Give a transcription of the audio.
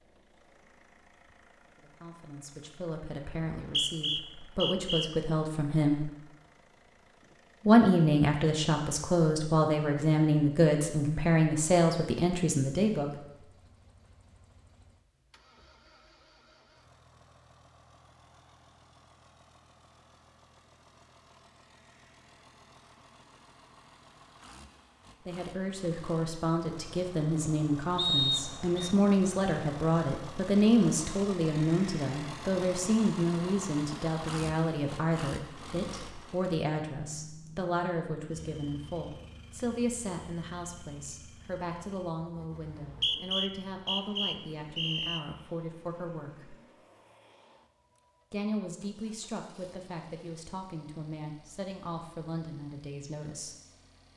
The confidence which Philip had apparently received, but which was withheld from him. One evening after the shop was closed, while they were examining the goods and comparing the sales with the entries in the daybook, they had urged their correspondent to give them his name in confidence, and this morning's letter had brought it, but the name was totally unknown to them, though there seemed no reason to doubt the reality of either it or the address, the latter of which was given in full. Sylvia sat in the house place, her back to the long, low window, in order to have all the light the afternoon hour afforded for her work. Daniel was deeply struck with the fact that he was talking to a man setting off for London at a day's notice.